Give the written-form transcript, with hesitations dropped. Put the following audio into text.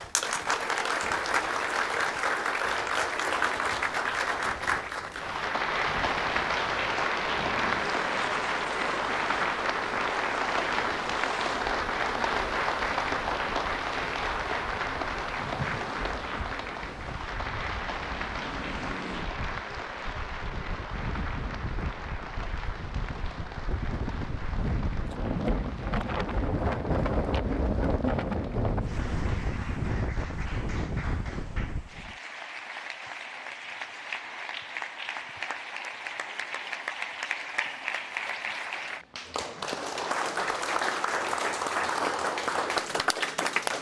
(no speech)